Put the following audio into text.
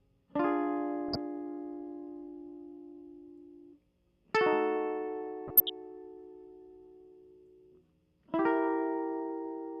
(no speech)